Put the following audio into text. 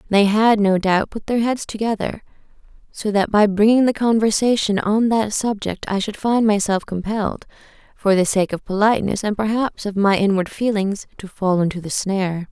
They had no doubt put their heads together, so that by bringing the conversation on that subject I should find myself compelled, for the sake of politeness and perhaps of my inward feelings, to fall into the snare.